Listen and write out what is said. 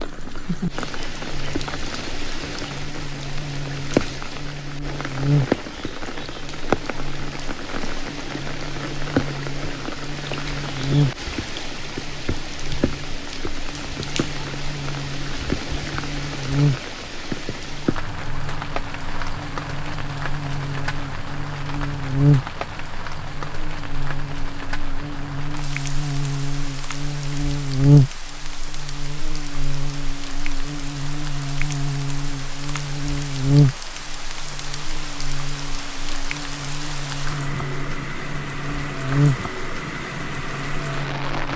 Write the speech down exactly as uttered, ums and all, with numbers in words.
Mm-hmm.